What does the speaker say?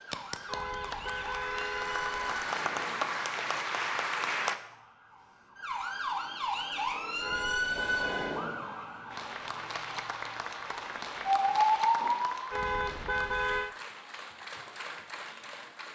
(no speech)